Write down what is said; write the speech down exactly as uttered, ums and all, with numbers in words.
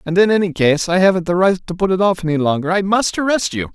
And in any case, I haven't the right to put it off any longer. I must arrest you.